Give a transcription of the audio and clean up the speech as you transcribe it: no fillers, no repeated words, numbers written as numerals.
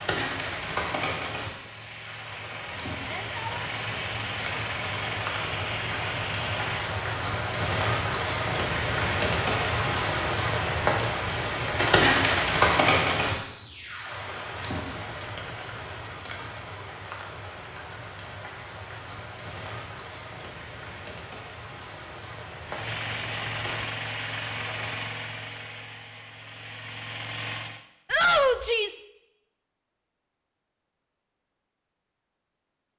Jeez.